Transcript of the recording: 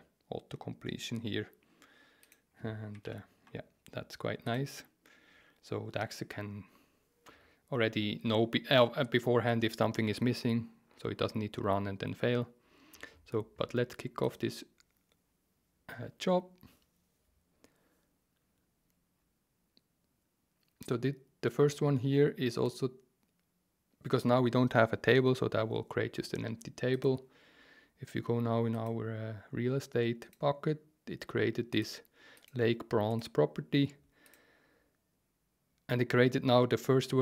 auto completion here, and yeah, that's quite nice. So Daxter can already know beforehand if something is missing, so it doesn't need to run and then fail. So, but let's kick off this job. So the first one here is also, because now we don't have a table, so that will create just an empty table. If you go now in our real estate bucket, it created this Lake Bronze property, and it created now the first